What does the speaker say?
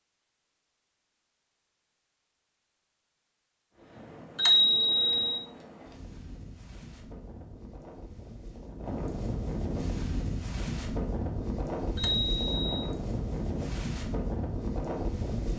(no speech)